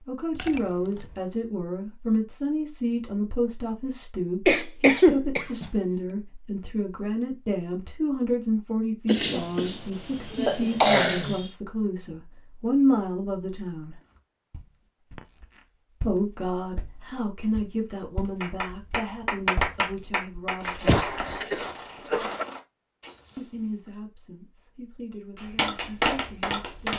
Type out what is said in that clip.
Okochee rose, as it were, from its sunny seat on the post office stoop, hitched up its suspender, and threw a granite dam 240 feet long and 60 feet wide across the Colusa, 1 mile above the town. "Oh, God, how can I give that woman back the happiness of which I have robbed her?" In his absence, he pleaded with her to have compassion and spare